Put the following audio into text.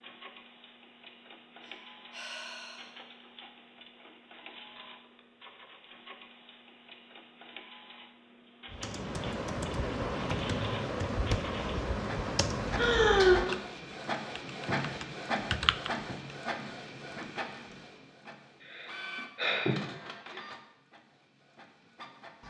(no speech)